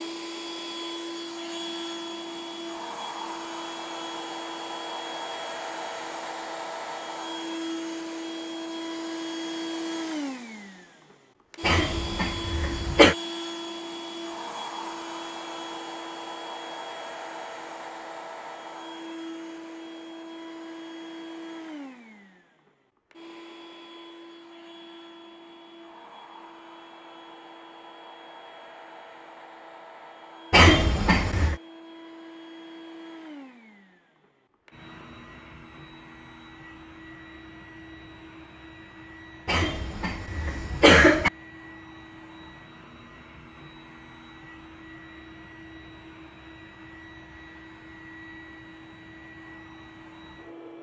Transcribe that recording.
(no speech)